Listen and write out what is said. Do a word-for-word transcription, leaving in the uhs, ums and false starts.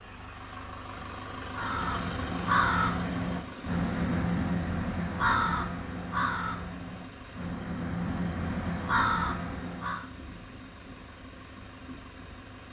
(no speech)